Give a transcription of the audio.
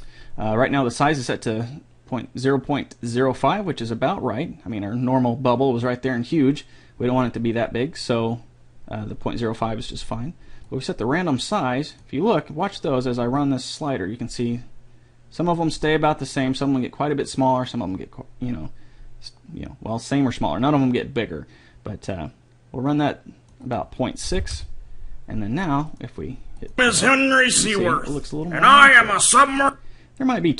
Right now the size is set to 0.05, which is about right. I mean, our normal bubble was right there and huge. We don't want it to be that big, so the 0.05 is just fine. But we set the random size. If you look, watch those as I run this slider. You can see some of them stay about the same. Some of them get quite a bit smaller. Some of them get, well, same or smaller. None of them get bigger. But we'll run that about 0.6, and then now if we hit Henry Seaworth, and I am a submarine. There might be